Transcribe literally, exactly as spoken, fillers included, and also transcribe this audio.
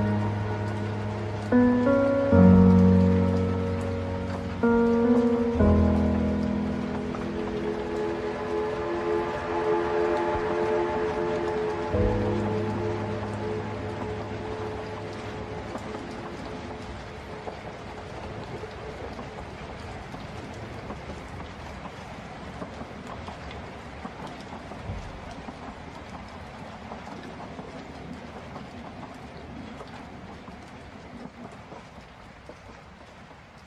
(no speech)